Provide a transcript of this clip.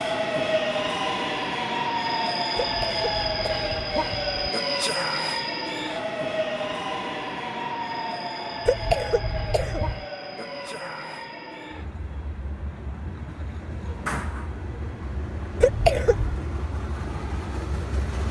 (no speech)